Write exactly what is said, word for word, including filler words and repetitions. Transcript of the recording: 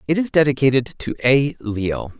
It is dedicated to A. Leo.